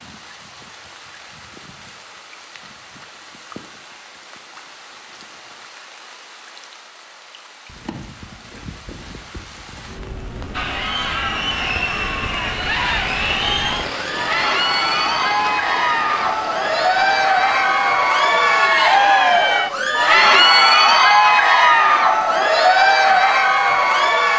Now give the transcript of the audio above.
(no speech)